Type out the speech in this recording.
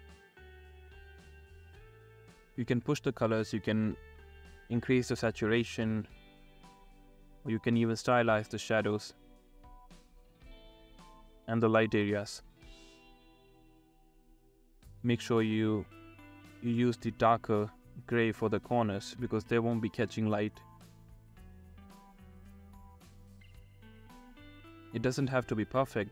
You can push the colors, you can increase the saturation, or you can even stylize the shadows and the light areas. Make sure you use the darker gray for the corners because they won't be catching light. It doesn't have to be perfect,